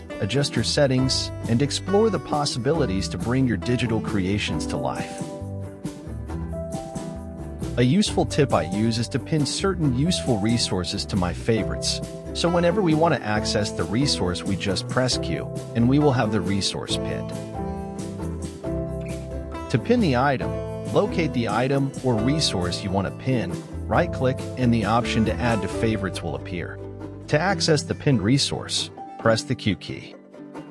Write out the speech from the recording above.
adjust your settings, and explore the possibilities to bring your digital creations to life. A useful tip I use is to pin certain useful resources to my favorites, so whenever we want to access the resource we just press Q, and we will have the resource pinned. To pin the item, locate the item or resource you want to pin, right-click, and the option to add to favorites will appear. To access the pinned resource, press the Q key.